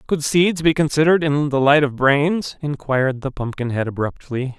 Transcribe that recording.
"Could seeds be considered in the light of brains?" inquired the Pumpkinhead abruptly.